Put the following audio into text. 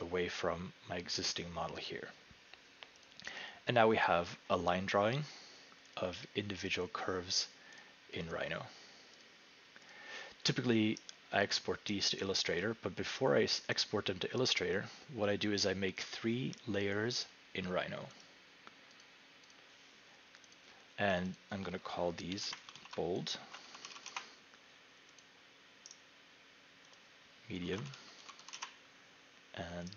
away from my existing model here. And now we have a line drawing of individual curves in Rhino. Typically, I export these to Illustrator, but before I export them to Illustrator, what I do is I make 3 layers in Rhino. And I'm going to call these bold, medium, and